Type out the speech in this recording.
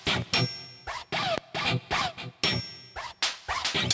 (no speech)